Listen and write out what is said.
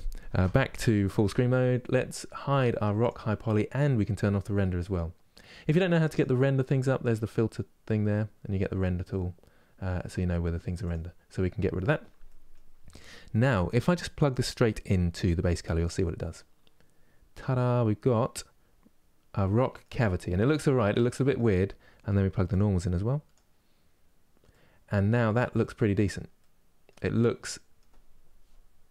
Back to full screen mode, let's hide our rock high poly, and we can turn off the render as well. If you don't know how to get the render things up, there's the filter thing there, and you get the render tool, so you know whether things are rendered. So we can get rid of that. Now, if I just plug this straight into the base color, you'll see what it does. Ta-da, we've got a rock cavity, and it looks alright, it looks a bit weird, and then we plug the normals in as well. And now that looks pretty decent. It looks